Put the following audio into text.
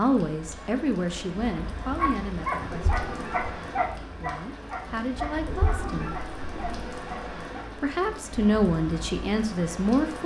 Always, everywhere she went, Pollyanna met the question, well, how did you like Boston? Perhaps to no one did she answer this more